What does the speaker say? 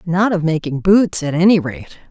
Not of making boots, at any rate.